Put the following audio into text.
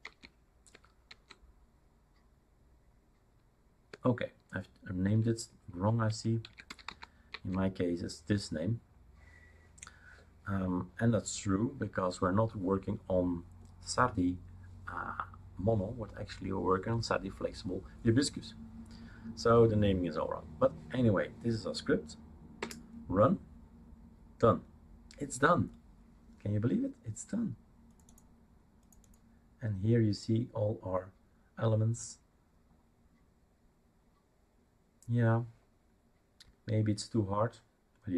Okay, I've named it wrong, I see. In my case, it's this name. And that's true because we're not working on Sardi mono, we're actually working on Sardi flexible hibiscus. So the naming is all wrong. But anyway, this is our script. Run. Done. It's done. Can you believe it? It's done. And here you see all our elements. Yeah, maybe it's too hard.